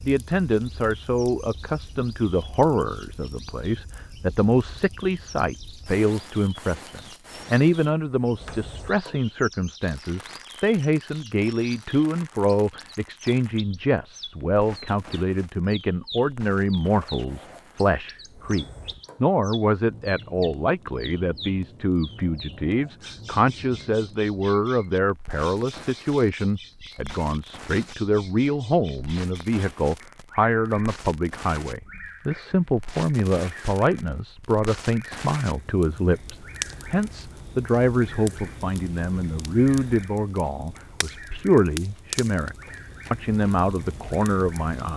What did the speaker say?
The attendants are so accustomed to the horrors of the place that the most sickly sight fails to impress them, and even under the most distressing circumstances they hasten gaily to and fro, exchanging jests well calculated to make an ordinary mortal's flesh creep. Nor was it at all likely that these two fugitives, conscious as they were of their perilous situation, had gone straight to their real home in a vehicle hired on the public highway. This simple formula of politeness brought a faint smile to his lips. Hence, the driver's hope of finding them in the Rue de Bourgogne was purely chimeric. Watching them out of the corner of my eye,